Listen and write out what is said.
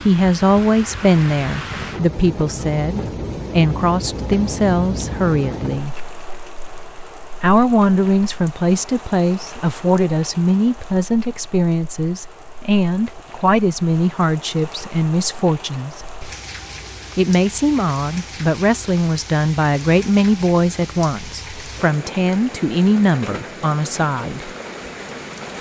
"He has always been there," the people said, and crossed themselves hurriedly. Our wanderings from place to place afforded us many pleasant experiences and quite as many hardships and misfortunes. It may seem odd, but wrestling was done by a great many boys at once, from 10 to any number on a side.